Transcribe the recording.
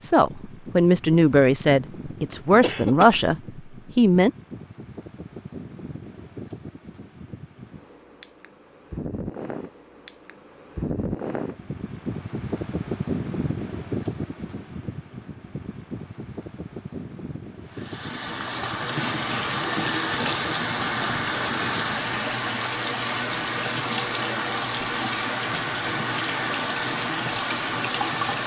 So, when Mr. Newberry said, "It's worse than Russia," he meant